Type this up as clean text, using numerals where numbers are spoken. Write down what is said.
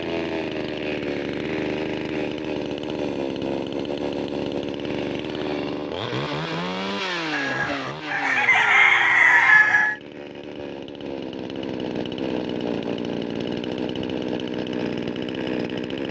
(no speech)